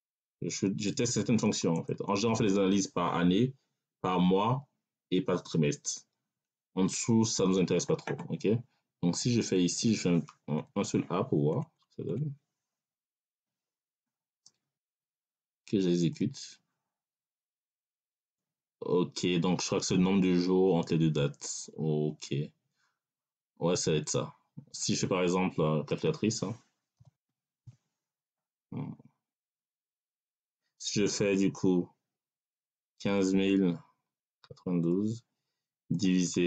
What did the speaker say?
Je teste certaines fonctions, en fait. En général, on fait des analyses par année, par mois et par trimestre. En dessous, ça ne nous intéresse pas trop, ok? Donc, si je fais ici, je fais un seul A pour voir ce que ça donne. Que j'exécute. Ok, donc je crois que c'est le nombre de jours entre les deux dates. Ok. Ouais, ça va être ça. Si je fais par exemple la calculatrice, hein. Si je fais du coup 15 092 divisé